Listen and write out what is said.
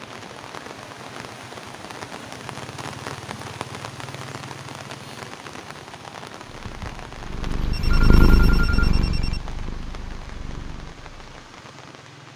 (no speech)